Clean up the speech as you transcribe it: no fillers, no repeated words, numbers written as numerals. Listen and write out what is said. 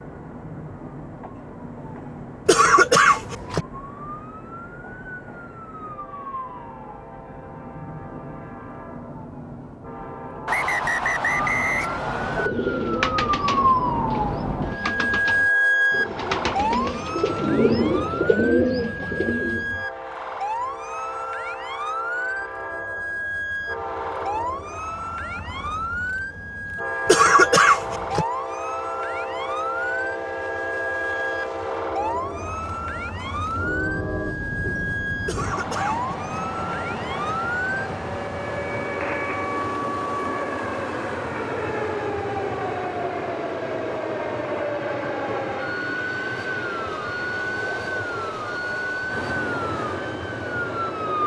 (no speech)